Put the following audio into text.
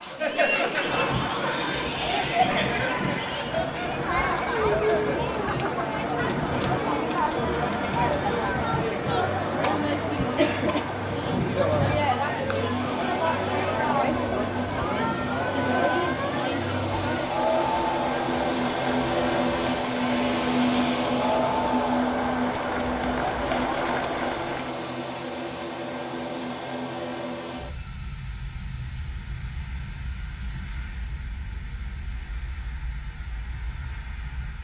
(no speech)